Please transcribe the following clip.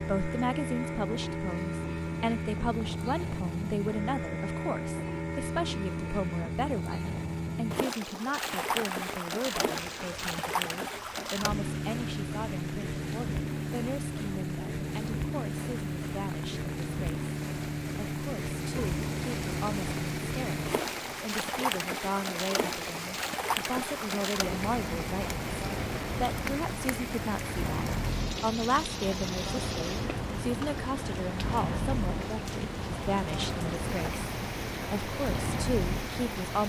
Both the magazines published poems, and if they published one poem, they would another, of course, especially if the poem were a better one, and Susan could not help feeling that they were better with those kinds of words than almost any she saw there in print before her. The nurse came in then, and of course Susan was banished in disgrace. Of course, too, Kate was almost in hysterics, and the student had gone away up again. The faucet was already a marvel of brightness, but perhaps Susan could not see that. On the last day of the nurse's stay, Susan accosted her in the hall somewhat abruptly, banished in disgrace. Of course, too, Keith was almost